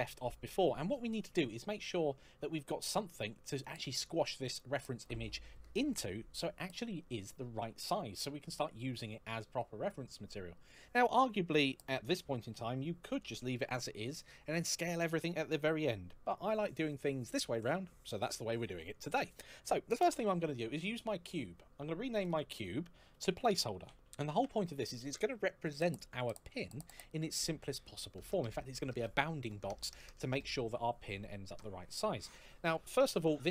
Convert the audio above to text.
left off before. And what we need to do is make sure that we've got something to actually squash this reference image into so it actually is the right size, so we can start using it as proper reference material. Now arguably at this point in time you could just leave it as it is and then scale everything at the very end, but I like doing things this way round, so that's the way we're doing it today. So the first thing I'm going to do is use my cube. I'm going to rename my cube to placeholder. And the whole point of this is it's going to represent our pin in its simplest possible form. In fact, it's going to be a bounding box to make sure that our pin ends up the right size. Now, first of all,